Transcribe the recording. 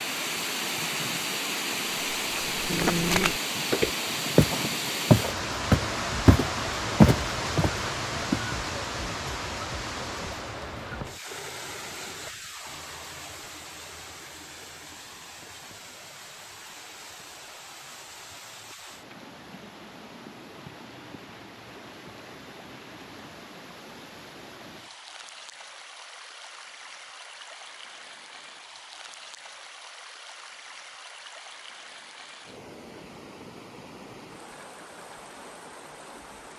(no speech)